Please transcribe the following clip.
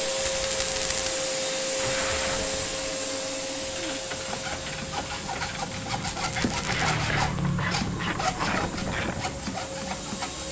(no speech)